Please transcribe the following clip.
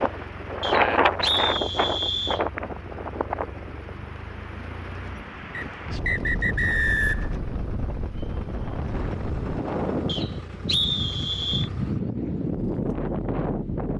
(no speech)